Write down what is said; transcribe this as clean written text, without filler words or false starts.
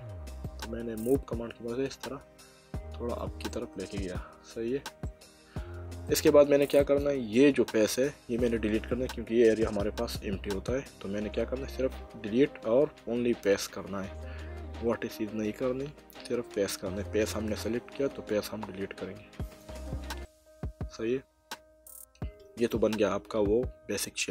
तो मैंने move command की मदद से इस तरह थोड़ा अप की तरफ लेके गया। सही है। इसके बाद मैंने क्या करना है, ये जो पेज है ये मैंने डिलीट करना है क्योंकि ये एरिया हमारे पास एम्प्टी होता है। तो मैंने क्या करना है, सिर्फ डिलीट और ओनली पेज करना है, वाट चीज़ नहीं करनी, सिर्फ पेज करना है। पेज हमने सेलेक्ट किया तो पेज हम डिलीट करेंगे। सही है। ये तो बन गया आपका वो बेसिक शेप।